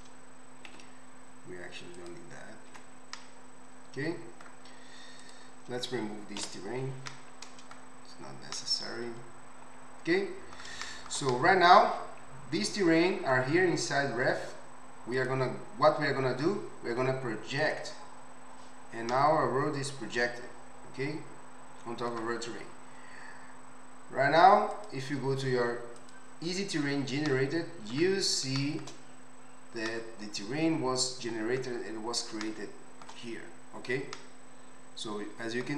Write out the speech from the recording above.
We actually don't need that. Okay, let's remove this terrain. It's not necessary. Okay, so right now these terrain are here inside ref. What we are gonna do, we're gonna project, and now our road is projected, okay, on top of our terrain. Right now, if you go to your easy terrain generated, you see that the terrain was generated and was created here. Okay, so as you can